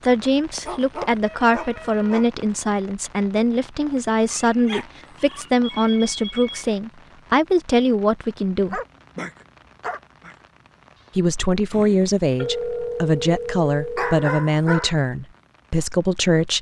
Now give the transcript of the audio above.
Sir James looked at the carpet for a minute in silence, and then lifting his eyes suddenly, fixed them on Mr. Brooks, saying, "I will tell you what we can do." He was 24 years of age, of a jet color, but of a manly turn. Episcopal Church,